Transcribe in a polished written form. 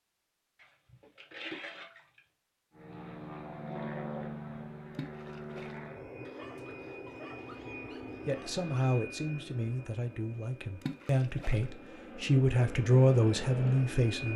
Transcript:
Yet somehow it seems to me that I do like him. And to paint, she would have to draw those heavenly faces